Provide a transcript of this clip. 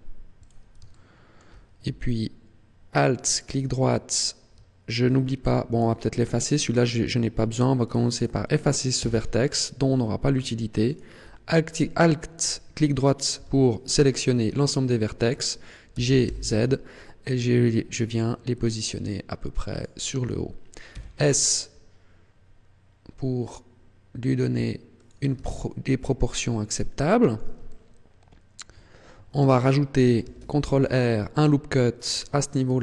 Et puis Alt, clic droite, je n'oublie pas, bon on va peut-être l'effacer, celui-là je n'ai pas besoin, on va commencer par effacer ce vertex dont on n'aura pas l'utilité. Alt, clic droite pour sélectionner l'ensemble des vertex, G, Z, et je viens les positionner à peu près sur le haut. S pour lui donner des proportions acceptables. On va rajouter CTRL R, un loop cut à ce niveau-là.